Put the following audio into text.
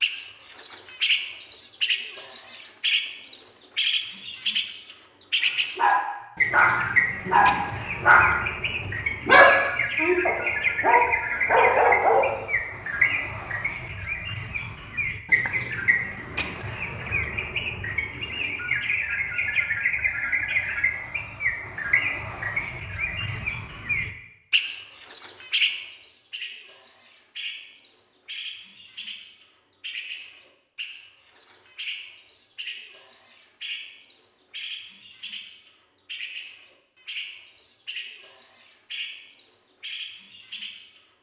(no speech)